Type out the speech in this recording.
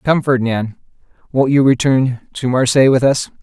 Comfort, Nyan. Won't you return to Marseille with us?